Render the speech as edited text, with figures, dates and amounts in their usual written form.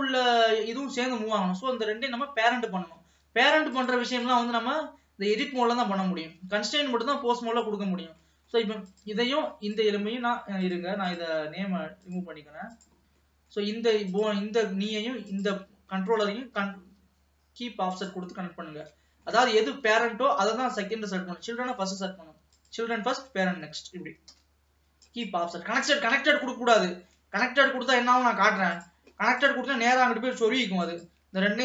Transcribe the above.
உள்ள இதுவும் சேர்ந்து மூவ் ஆகணும். ஸோ இந்த ரெண்டையும் நம்ம பேரண்ட் பண்ணணும். பேரண்ட் பண்ற விஷயம்லாம் வந்து நம்ம இந்த எடிட் மோட்ல தான் பண்ண முடியும். கன்ஸ்ட்ரெயின் மட்டும் தான் போஸ்ட் மோட்ல கொடுக்க முடியும். ஸோ இப்போ இதையும் இந்த எலும்பையும் நான் இதை நேம் ரிமூவ் பண்ணிக்கிறேன். ஸோ இந்த நீயையும் இந்த கண்ட்ரோலரையும் கீப் ஆஃப்செட் கொடுத்து கனெக்ட் பண்ணுங்க. அதாவது எது பேரண்டோ அதை தான் செகண்ட் செட் பண்ணணும். சில்ட்ரனை ஃபர்ஸ்ட் செட் பண்ணணும். Children first, parent next. இப்படி கீப் ஆஃப்செட். கனெக்டட் கொடுக்க கூடாது. கனெக்டட் கொடுத்தா என்ன ஆகும் நான் காட்டுறேன். கனெக்டட் கொடுத்தா நேரா அங்கிட்டு போய் சொருகிக்கும். அது இந்த ரெண்டு